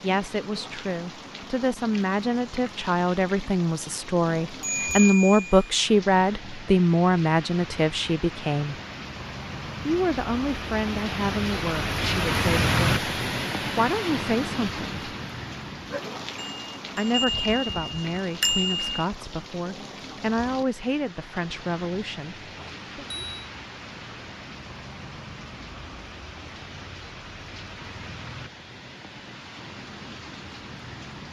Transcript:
Yes, it was true. To this imaginative child, everything was a story, and the more books she read, the more imaginative she became. "You are the only friend I have in the world," she would say to him. "Why don't you say something?" "I never cared about Mary, Queen of Scots, before, and I always hated the French Revolution."